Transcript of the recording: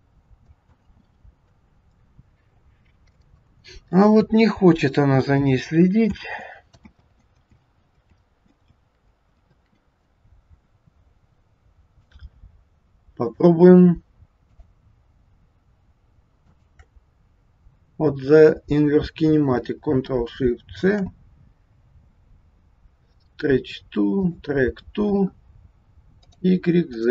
А вот не хочет она за ней следить. Попробуем вот за Inverse Kinematic Ctrl-Shift-C. Stretch to, Track to, YZ.